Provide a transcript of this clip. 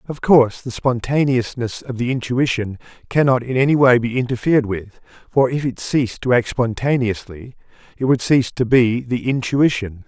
Of course, the spontaneousness of the intuition cannot in any way be interfered with, for if it ceased to act spontaneously, it would cease to be the intuition.